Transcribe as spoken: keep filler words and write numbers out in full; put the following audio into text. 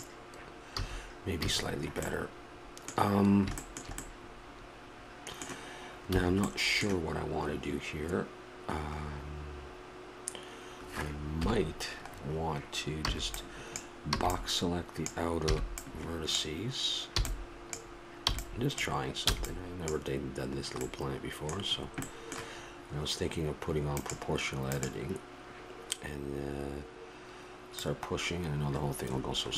maybe slightly better. Um, now I'm not sure what I want to do here. Um, I might want to just box select the outer vertices. I'm just trying something. I've never done this little planet before, so I was thinking of putting on proportional editing and uh, start pushing, and I know the whole thing will go so